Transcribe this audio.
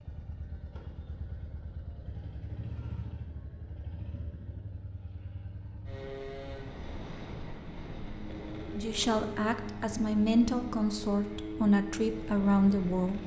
You shall act as my mental consort on a trip around the world.